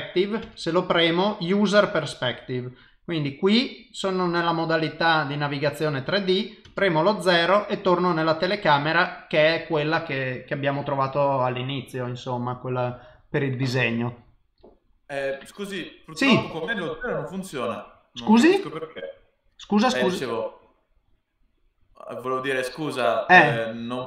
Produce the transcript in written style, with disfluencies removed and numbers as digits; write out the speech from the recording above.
se lo premo, User Perspective. Quindi qui sono nella modalità di navigazione 3D, premo lo 0 e torno nella telecamera, che è quella che abbiamo trovato all'inizio, insomma, quella per il disegno. Scusi, purtroppo con me lo 0 non funziona. Scusi? Non capisco perché. Scusa. Volevo dire scusa, non